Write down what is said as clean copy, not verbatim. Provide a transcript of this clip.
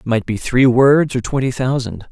Might be 3 words or 20,000.